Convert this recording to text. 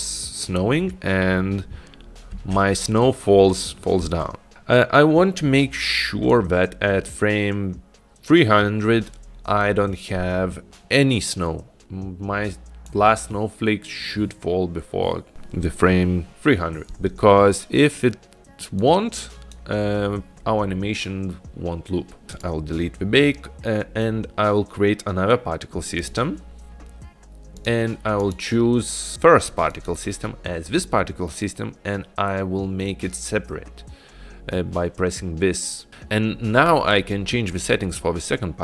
snowing and my snow falls down. I want to make sure that at frame 300 I don't have any snow. My last snowflake should fall before the frame 300, because if it won't, our animation won't loop. I'll delete the bake and I will create another particle system, and I will choose first particle system as this particle system, and I will make it separate by pressing this. And now I can change the settings for the second